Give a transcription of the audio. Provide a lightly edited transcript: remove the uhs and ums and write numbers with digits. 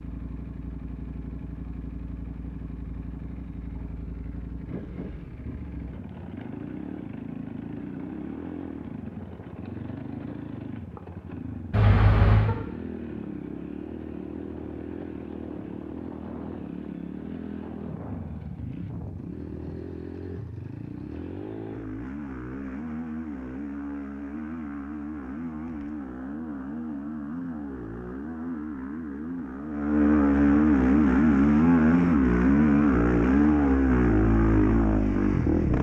(no speech)